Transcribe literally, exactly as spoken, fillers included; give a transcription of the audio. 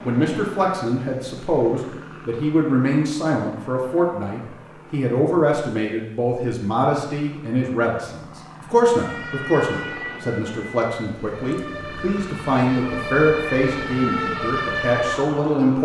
When Mister Flexen had supposed that he would remain silent for a fortnight, he had overestimated both his modesty and his reticence. "Of course not, of course not," said Mister Flexen quickly, pleased to find that the ferret-faced gamekeeper attached so little importance